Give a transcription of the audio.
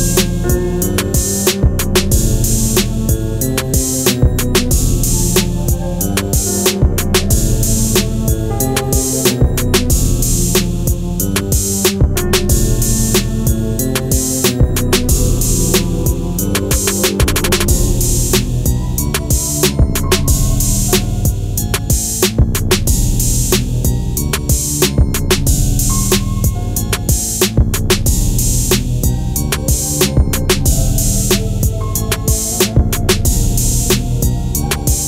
(no speech)